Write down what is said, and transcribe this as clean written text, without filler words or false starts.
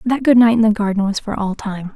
That good night in the garden was for all time.